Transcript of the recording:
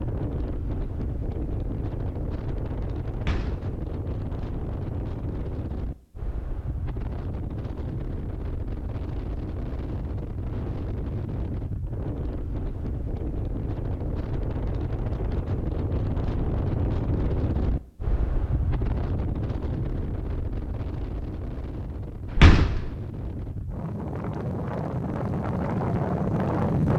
(no speech)